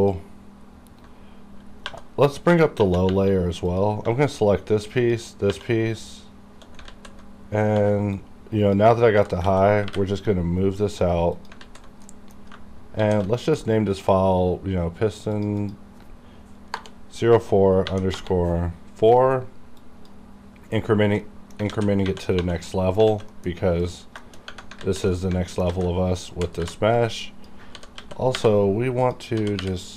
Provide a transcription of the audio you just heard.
Let's bring up the low layer as well. I'm going to select this piece, and now that I got the high, we're just going to move this out. And let's just name this file, piston 04_4, incrementing it to the next level, because this is the next level of us with this mesh. Also, we want to just